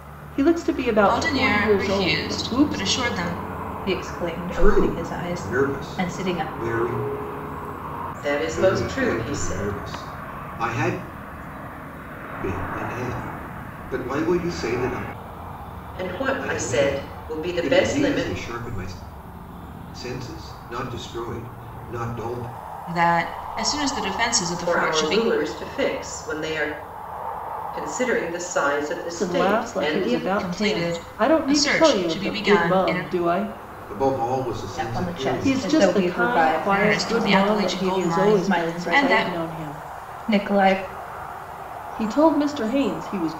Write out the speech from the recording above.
He looks to be about 40 years old. Refused, but assured them, he exclaimed, opening his eyes and sitting up. That is most true, he said. I had been and am. But why would you say that I... And what, I said, will be the best limit... I sharpen my senses, not destroyed, not dulled. That, as soon as the defenses of the fort should be... For our rulers to fix when they are considering the size of the state and the completed, I don't need to tell you should be begun in a... Do I? Above all was the sense of chest. He's just the kind, quiet, good mom that he has always been since I've known him. Nikolai. He told Mr. Haynes he was